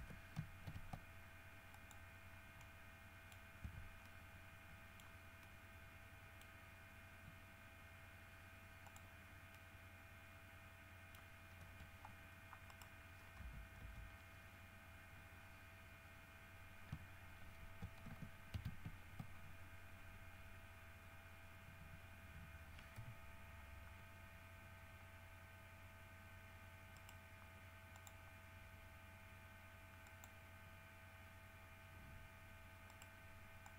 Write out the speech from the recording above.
(no speech)